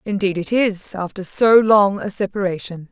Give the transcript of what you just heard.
Indeed it is, after so long a separation.